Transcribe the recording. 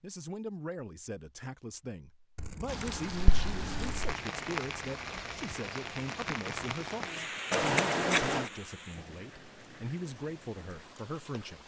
Mrs. Wyndham rarely said a tactless thing, but this evening she was in such good spirits that she said what came uppermost in her thoughts. She had been Josephine of late, and he was grateful to her for her friendship.